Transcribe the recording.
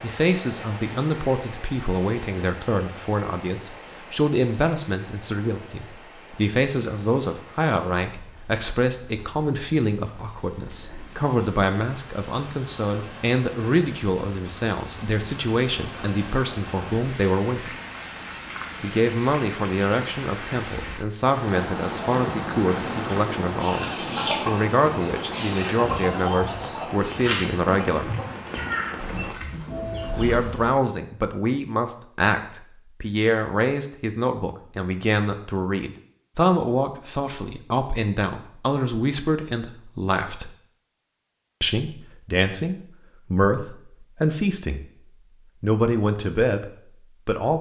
The faces of the unimportant people awaiting their turn for an audience showed embarrassment and servility. The faces of those of higher rank expressed a common feeling of awkwardness. Covered by a mask of unconcern and ridicule of themselves, their situation, and the person for whom they were waiting. He gave money for the erection of temples, and supplemented as far as he could the collection of alms, in regard to which the majority of members were stingy and irregular. "We are drowsing, but we must act." Pierre raised his notebook and began to read. Tom walked thoughtfully up and down. Others whispered and laughed. Fishing, dancing, mirth, and feasting. Nobody went to bed, but all